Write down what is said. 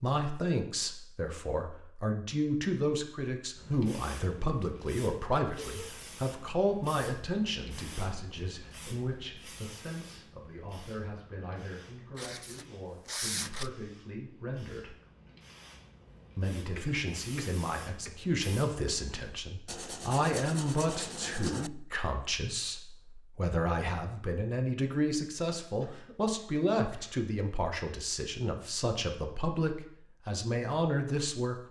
My thanks, therefore, are due to those critics who, either publicly or privately, have called my attention to passages in which the sense of the author has been either incorrectly or imperfectly rendered. Many deficiencies in my execution of this intention, I am but too conscious. Whether I have been in any degree successful must be left to the impartial decision of such of the public as may honor this work